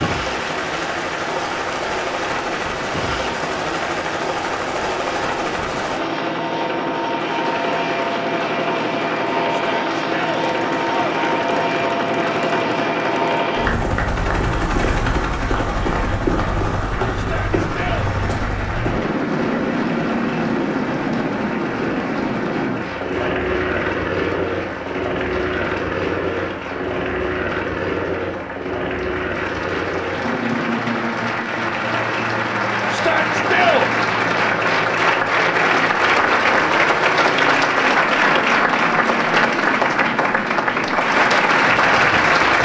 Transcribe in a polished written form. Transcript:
(no speech)